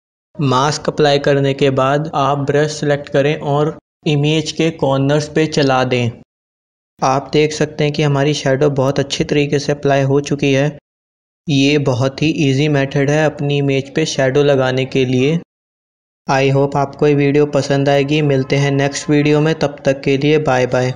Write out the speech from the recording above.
Mask apply करने के बाद आप ब्रश सेलेक्ट करें और इमेज के कॉर्नर्स पे चला दें। आप देख सकते हैं कि हमारी शैडो बहुत अच्छी तरीके से अप्लाई हो चुकी है। ये बहुत ही इजी मेथड है अपनी इमेज पे शैडो लगाने के लिए। आई होप आपको ये वीडियो पसंद आएगी। मिलते हैं नेक्स्ट वीडियो में, तब तक के लिए बाय बाय।